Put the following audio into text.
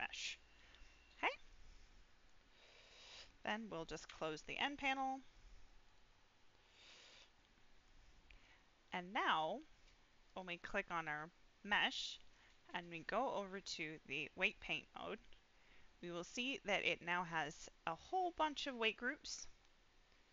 mesh. Okay. Then we'll just close the end panel. And now, when we click on our mesh and we go over to the weight paint mode, we will see that it now has a whole bunch of weight groups.